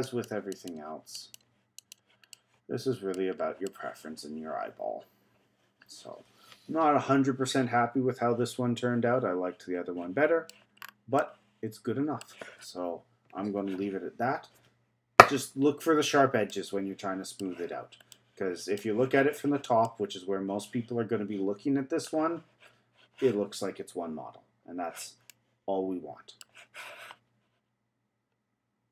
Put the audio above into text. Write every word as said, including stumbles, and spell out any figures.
As with everything else, this is really about your preference and your eyeball. So, I'm not one hundred percent happy with how this one turned out. I liked the other one better, but it's good enough. So, I'm going to leave it at that. Just look for the sharp edges when you're trying to smooth it out. Because if you look at it from the top, which is where most people are going to be looking at this one, it looks like it's one model. And that's all we want.